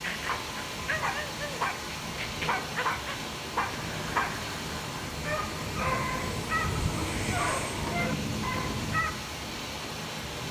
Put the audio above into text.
(no speech)